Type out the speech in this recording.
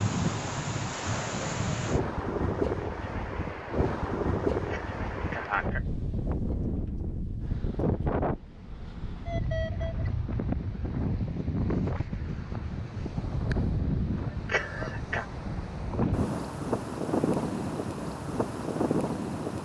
(no speech)